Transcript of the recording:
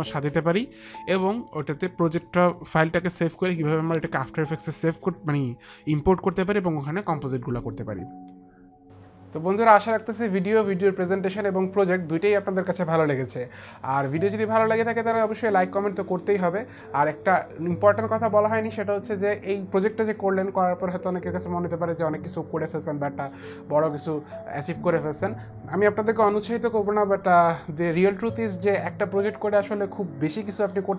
সাজাতে পারি এবং ওটাতে প্রজেক্টটা ফাইলটাকে সেভ করে কীভাবে আমরা এটাকে আফটার এফেক্টসে সেভ ইম্পোর্ট করতে পারি এবং ওখানে কম্পোজিটগুলো করতে পারি। তো বন্ধুরা, আশা রাখতেছি ভিডিওর প্রেজেন্টেশন এবং প্রজেক্ট দুইটাই আপনাদের কাছে ভালো লেগেছে। আর ভিডিও যদি ভালো লাগে থাকে তাহলে অবশ্যই লাইক কমেন্ট তো করতেই হবে। আর একটা ইম্পর্টেন্ট কথা বলা হয়নি, সেটা হচ্ছে যে এই প্রজেক্টটা যে করলেন, করার পর হয়তো অনেকের কাছে মনে হতে পারে যে অনেক কিছু করে ফেলছেন বা একটা বড় কিছু অ্যাচিভ করে ফেলছেন। আমি আপনাদেরকে অনুৎসাহিত করবো না, but the real truth is যে একটা প্রজেক্ট করে আসলে খুব বেশি কিছু আপনি